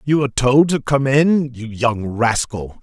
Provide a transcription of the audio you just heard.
You are told to come in, you young rascal.